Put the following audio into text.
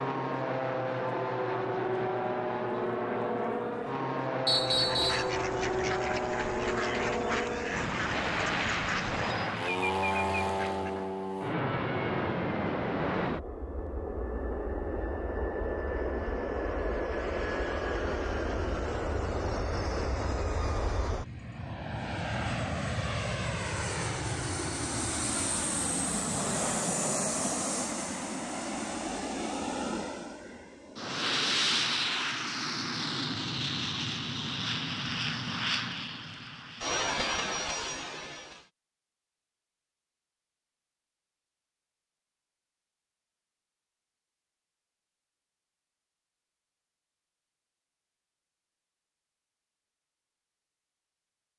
(no speech)